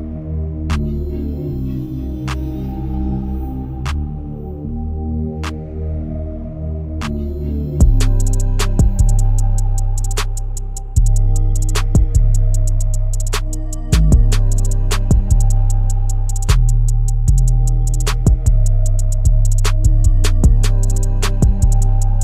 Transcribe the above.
(no speech)